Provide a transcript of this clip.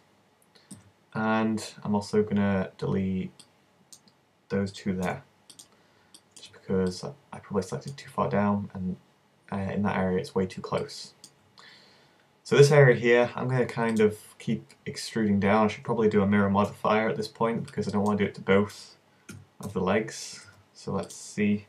And I'm also going to delete those two there, just because I probably selected too far down, and in that area it's way too close. So this area here, I'm going to kind of keep extruding down. I should probably do a mirror modifier at this point because I don't want to do it to both of the legs. So let's see.